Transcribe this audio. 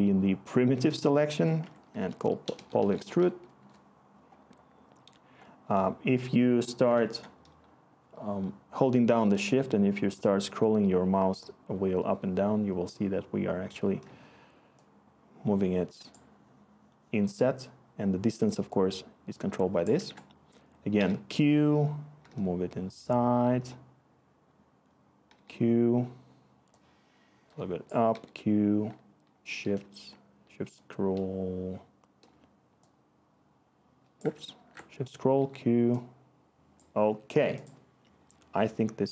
in the primitive selection and call poly extrude. If you start holding down the shift, and if you start scrolling your mouse wheel up and down, you will see that we are actually moving it inset, and the distance, of course, is controlled by this. Again, Q, move it inside, Q, a little bit up, Q, shift scroll, oops, shift scroll, Q, okay. I think this